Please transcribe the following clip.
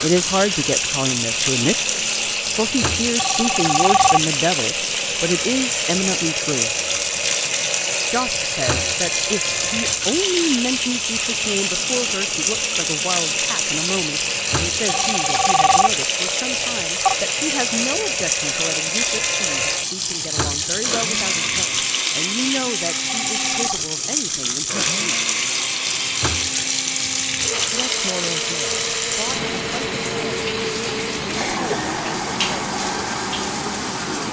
It is hard to get Polymyth to admit, for he fears spoofing worse than the devil, but it is eminently true. Josh says that if he only mentions Beatrice's name before her, she looks like a wild cat in a moment, and he says too that he has noticed for some time that he has no objection to letting Beatrice see that she can get along very well without his help, and you know that he is capable of anything when he chooses. That's more than fair.